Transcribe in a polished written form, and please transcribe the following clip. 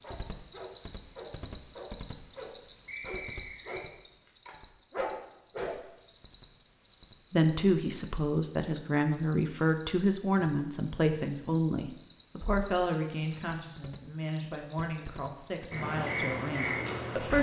Then, too, he supposed that his grandmother referred to his ornaments and playthings only. The poor fellow regained consciousness and managed by morning to crawl 6 miles to a ring. But first